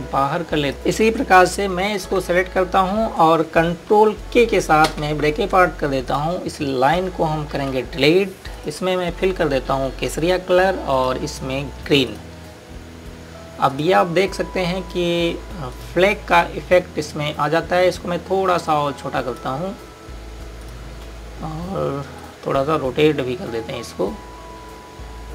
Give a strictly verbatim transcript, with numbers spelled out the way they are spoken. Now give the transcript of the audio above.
बाहर कर लेते। इसी प्रकार से मैं इसको सेलेक्ट करता हूं और कंट्रोल के के साथ मैं ब्रेक पार्ट कर देता हूं। इस लाइन को हम करेंगे डिलीट। इसमें मैं फिल कर देता हूं केसरिया कलर और इसमें ग्रीन। अब ये आप देख सकते हैं कि फ्लैग का इफ़ेक्ट इसमें आ जाता है। इसको मैं थोड़ा सा और छोटा करता हूँ और थोड़ा सा रोटेट भी कर देते हैं इसको।